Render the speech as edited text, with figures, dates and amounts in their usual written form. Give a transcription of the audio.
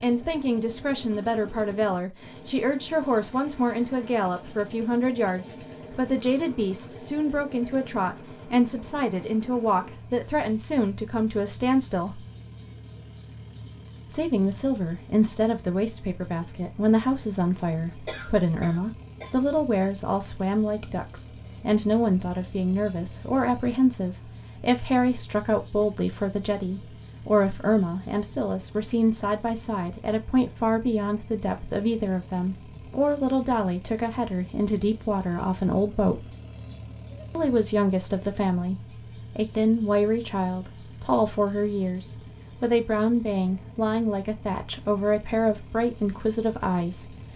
and thinking discretion the better part of valor, she urged her horse once more into a gallop for a few hundred yards, but the jaded beast soon broke into a trot and subsided into a walk that threatened soon to come to a standstill. "Saving the silver instead of the waste paper basket when the house is on fire," put in Irma. The little Wares all swam like ducks, and no one thought of being nervous or apprehensive if Harry struck out boldly for the jetty, or if Irma and Phyllis were seen side by side at a point far beyond the depth of either of them, or little Dolly took a header into deep water off an old boat. Dolly was youngest of the family, a thin, wiry child, tall for her years, with a brown bang lying like a thatch over a pair of bright, inquisitive eyes,